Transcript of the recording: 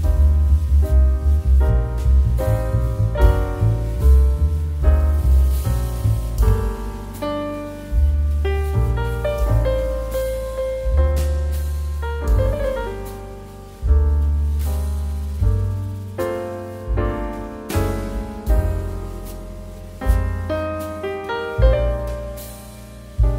(no speech)